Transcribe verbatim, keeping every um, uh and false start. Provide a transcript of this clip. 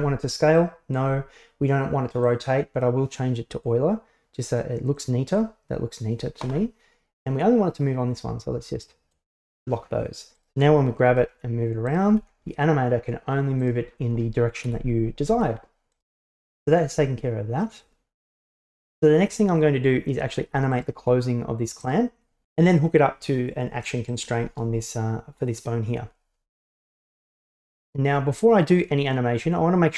want it to scale? No, we don't want it to rotate, but I will change it to Euler, just so it looks neater. That looks neater to me. And we only want it to move on this one, so let's just lock those. Now when we grab it and move it around, the animator can only move it in the direction that you desired. So that is taken care of that. So the next thing I'm going to do is actually animate the closing of this clamp and then hook it up to an action constraint on this uh, for this bone here. Now, before I do any animation, I want to make